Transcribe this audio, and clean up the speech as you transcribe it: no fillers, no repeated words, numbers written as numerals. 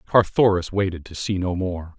Carthoris waited to see no more.